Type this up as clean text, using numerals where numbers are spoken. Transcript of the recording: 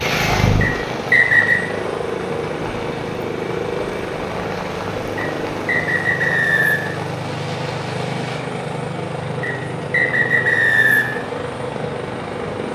(no speech)